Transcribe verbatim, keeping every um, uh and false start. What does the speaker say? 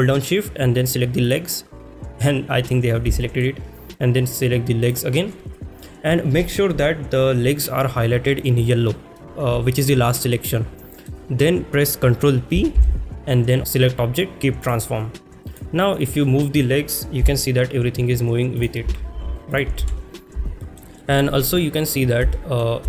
hold down shift and then select the legs, and I think they have deselected it, and then select the legs again, and make sure that the legs are highlighted in yellow, uh, which is the last selection. Then press Ctrl P and then select object, keep transform. Now if you move the legs, you can see that everything is moving with it, right? And also you can see that uh,